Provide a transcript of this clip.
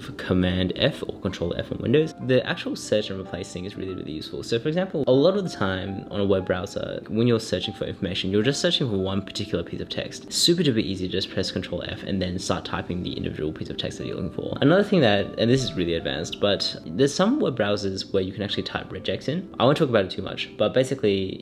Command F or Control F on Windows, the actual search and replace thing is really useful. So for example, a lot of the time on a web browser, when you're searching for information, you're just searching for one particular piece of text. Super duper easy to just press Control F and then start typing the individual piece of text that you're looking for. Another thing that, and this is really advanced, but there's some web browsers where you can actually type regex in. I won't talk about it too much, but basically